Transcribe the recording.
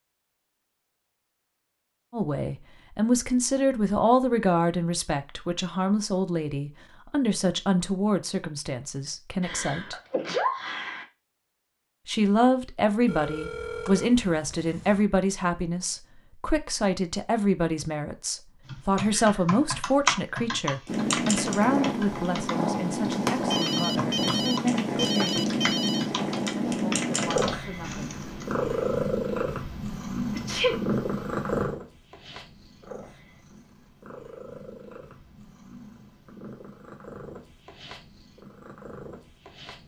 way, and was considered with all the regard and respect which a harmless old lady, under such untoward circumstances, can excite. She loved everybody, was interested in everybody's happiness, quick-sighted to everybody's merits, thought herself a most fortunate creature, and surrounded with blessings in such an excellent mother and so many good neighbors.